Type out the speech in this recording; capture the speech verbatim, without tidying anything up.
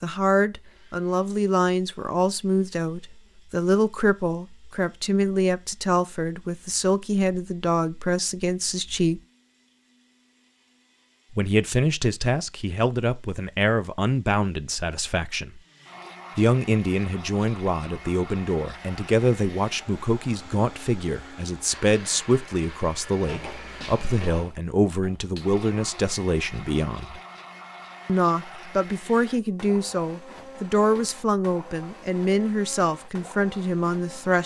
The hard, unlovely lines were all smoothed out. The little cripple crept timidly up to Telford with the silky head of the dog pressed against his cheek. When he had finished his task, he held it up with an air of unbounded satisfaction. The young Indian had joined Rod at the open door, and together they watched Mukoki's gaunt figure as it sped swiftly across the lake, up the hill, and over into the wilderness desolation beyond. Knock, but before he could do so, the door was flung open, and Min herself confronted him on the threshold.